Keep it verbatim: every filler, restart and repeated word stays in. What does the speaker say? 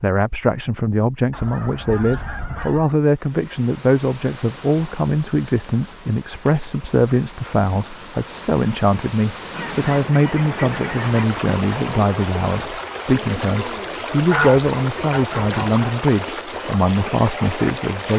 their abstraction from the objects among which they live, or rather their conviction that those objects have all come into existence in express subservience to fowls, has so enchanted me that I have made them the subject of many journeys that divers hours. Speaking terms, he lives over on the Surrey side of London Bridge, among the fastnesses of